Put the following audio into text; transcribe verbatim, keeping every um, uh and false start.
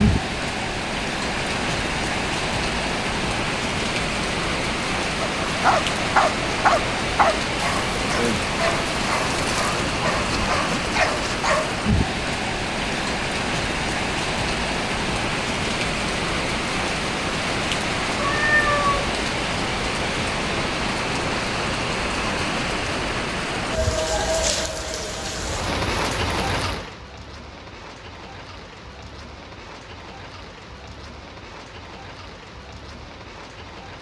(no speech)